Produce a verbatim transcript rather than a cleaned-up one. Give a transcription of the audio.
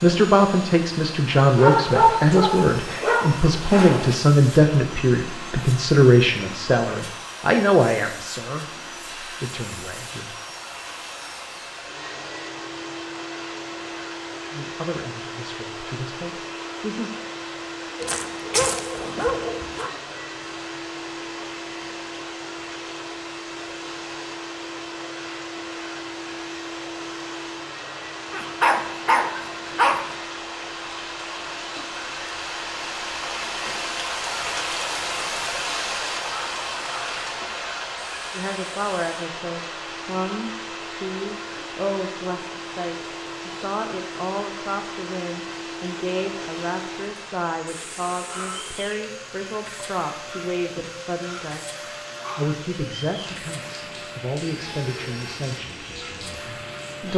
Mister Boffin takes Mister John Rokesmith at his word in postponing to some indefinite period the consideration of salary. "I know I am, sir," returned Rankin. The other end of the street to his face. This is... He has a flower at his face. One, two, oh, blessed sight. He saw it all across the room and gave a rapturous sigh which caused Miss Terry's frizzled frock to wave with a sudden gust. "I would keep exact accounts of all the expenditure you sanctioned, Mister Boffin."